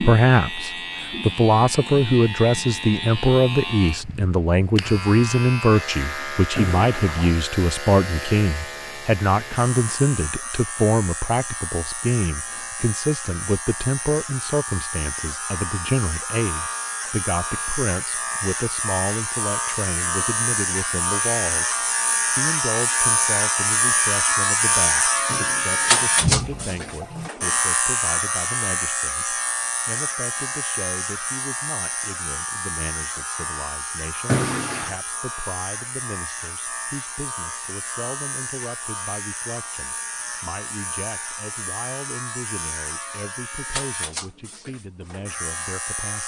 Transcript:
Perhaps the philosopher who addresses the Emperor of the East in the language of reason and virtue, which he might have used to a Spartan king, had not condescended to form a practicable scheme consistent with the temper and circumstances of a degenerate age. The Gothic prince, with a small intellect train, was admitted within the walls. He indulged himself in the refreshment of the bath, accepted a splendid banquet, which was provided by the magistrate, and affected to show that he was not ignorant of the manners of civilized nations, perhaps the pride of the ministers, whose business was seldom interrupted by reflection, might reject as wild and visionary every proposal which exceeded the measure of their capacity.